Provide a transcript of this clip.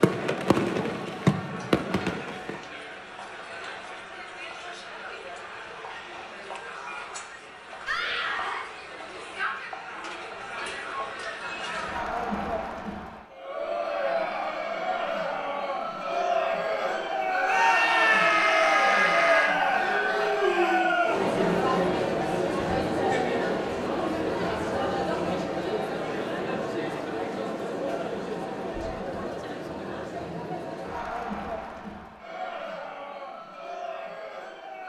(no speech)